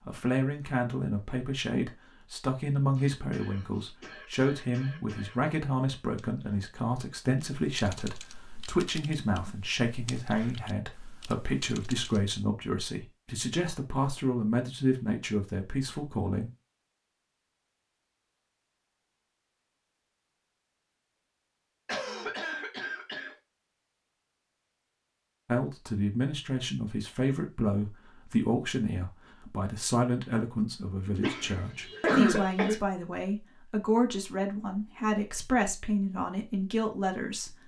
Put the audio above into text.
A flaring candle in a paper shade, stuck in among his periwinkles, showed him with his ragged harness broken and his cart extensively shattered, twitching his mouth and shaking his hanging head, a picture of disgrace and obduracy, to suggest the pastoral and meditative nature of their peaceful calling. Held to the administration of his favourite blow, the auctioneer, by the silent eloquence of a village church. These wagons, by the way, a gorgeous red one, had express painted on it in gilt letters,